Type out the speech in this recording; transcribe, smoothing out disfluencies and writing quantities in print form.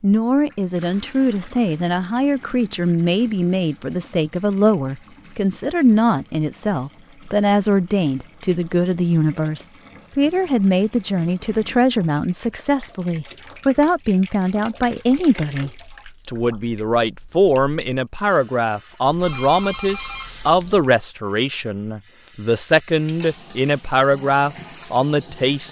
Nor is it untrue to say that a higher creature may be made for the sake of a lower, considered not in itself, but as ordained to the good of the universe. Peter had made the journey to the treasure mountain successfully, without being found out by anybody. It would be the right form in a paragraph on the dramatists of the Restoration, the second in a paragraph on the taste